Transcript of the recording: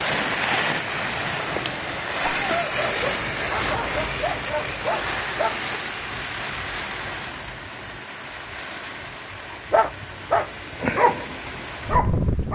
(no speech)